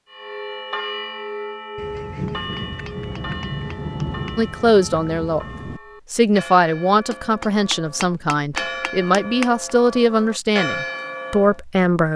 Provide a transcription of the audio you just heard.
Closed on their look, signified a want of comprehension of some kind. It might be hostility of understanding. Thorpe Ambrose.